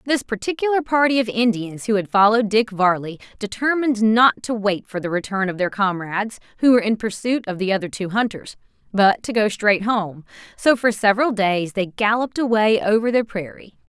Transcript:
This particular party of Indians who had followed Dick Varley determined not to wait for the return of their comrades, who were in pursuit of the other 2 hunters, but to go straight home. So for several days they galloped away over the prairie.